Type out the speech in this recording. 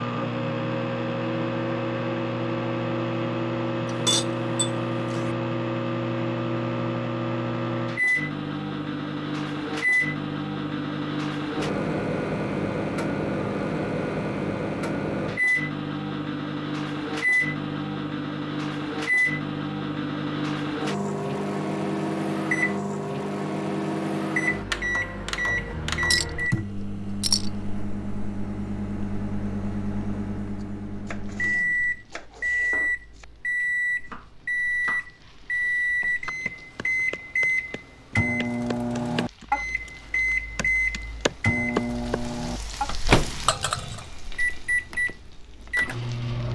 (no speech)